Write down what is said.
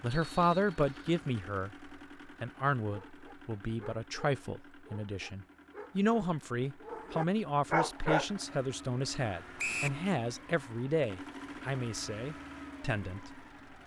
Let her father but give me her, and Arnwood will be but a trifle in addition. You know, Humphrey, how many offers Patience Heatherstone has had, and has every day, I may say. Attendant.